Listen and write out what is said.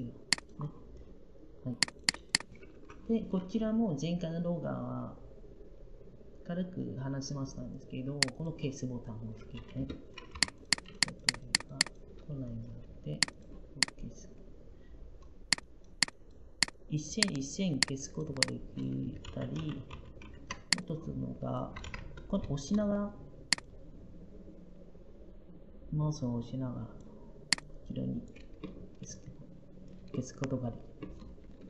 で、こちらも前回の動画は軽く話しましたんですけど、この消すボタンをつけて、例えばこのようになって、消す。一線一線消すことができたり、もう一つのが、これ押しながら、マウスを押しながら、こちらに消すことができます。